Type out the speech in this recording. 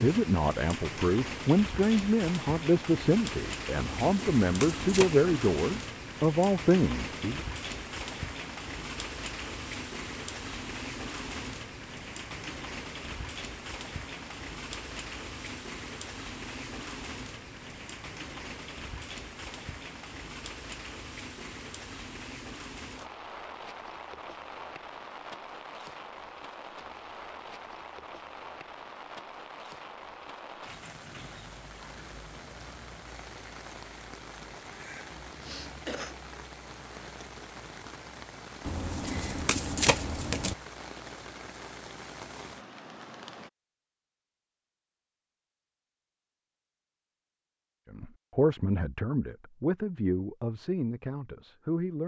Is it not ample proof when strange men haunt this vicinity and haunt the members to their very doors? Of all things, Horseman had termed it with a view of seeing the Countess, who he learned